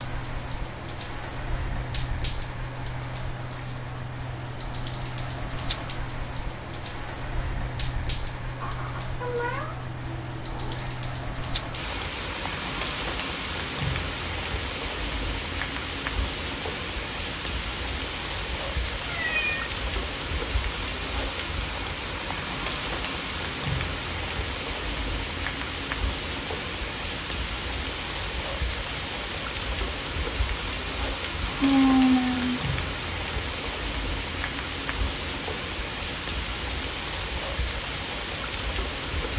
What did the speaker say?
(no speech)